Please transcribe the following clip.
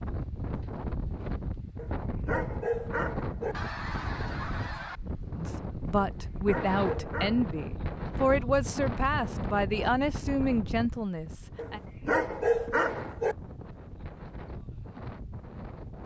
but without envy, for it was surpassed by the unassuming gentleness and